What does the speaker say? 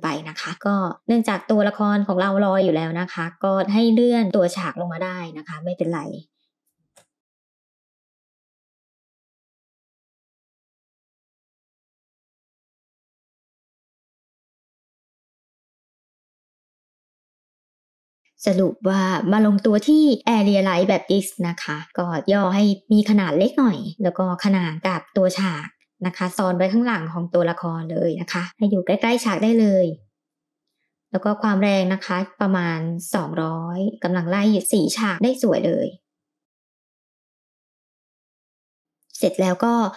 ไปนะคะก็เนื่องจากตัวละครของเราลอยอยู่แล้วนะคะก็ให้เลื่อนตัวฉากลงมาได้นะคะไม่เป็นไรสรุปว่ามาลงตัวที่ Area Light แบบ X นะคะก็ย่อให้มีขนาดเล็กหน่อยแล้วก็ขนานกับตัวฉากนะคะซ้อนไว้ข้างหลังของตัวละครเลยนะคะให้อยู่ใกล้ๆฉากได้เลยแล้วก็ความแรงนะคะประมาณ200กำลังไล่4ฉากได้สวยเลยเสร็จแล้วก็